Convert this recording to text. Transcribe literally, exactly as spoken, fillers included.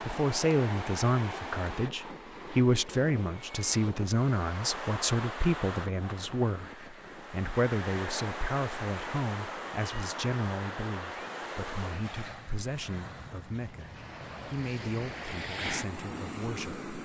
Before sailing with his army for Carthage, he wished very much to see with his own eyes what sort of people the Vandals were, and whether they were so powerful at home as was generally believed. But when he took possession of Mecca, he made the old temple the center of worship,